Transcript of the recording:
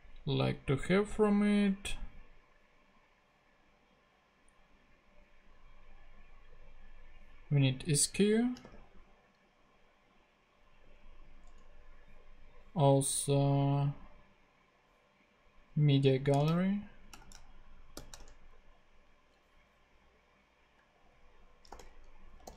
like to have from it. We need isQ. Also media gallery.